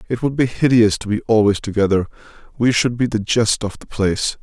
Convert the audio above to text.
It would be hideous to be always together. We should be the jest of the place.